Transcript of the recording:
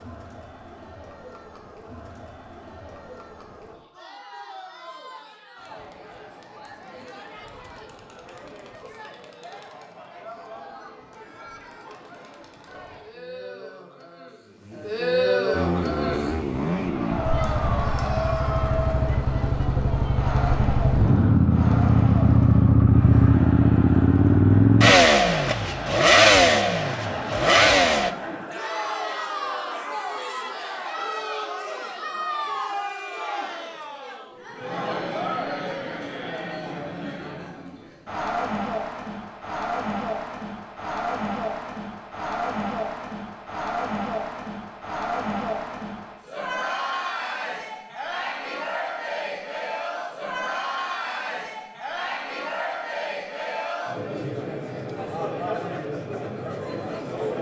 (no speech)